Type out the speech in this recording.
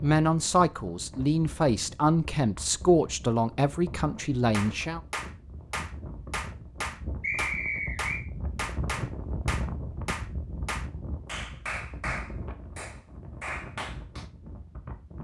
Men on cycles, lean-faced, unkempt, scorched along every country lane shout.